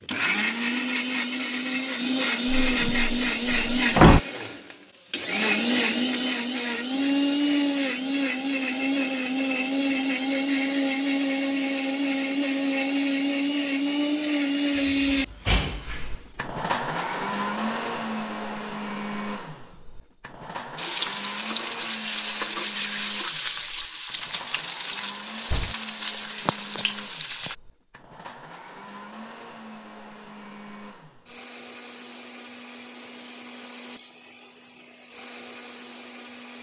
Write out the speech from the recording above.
(no speech)